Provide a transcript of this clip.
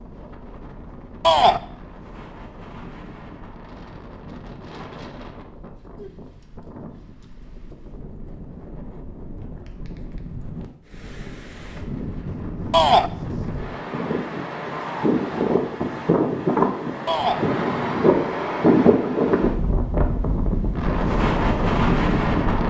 Oh! Oh! Oh!